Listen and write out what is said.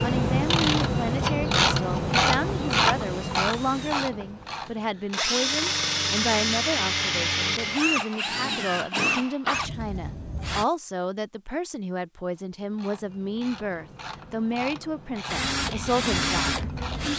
On examining the planetary crystal, he found that his brother was no longer living, but had been poisoned, and by another observation that he was in the capital of the kingdom of China; also that the person who had poisoned him was of mean birth, though married to a princess, the sultan's daughter.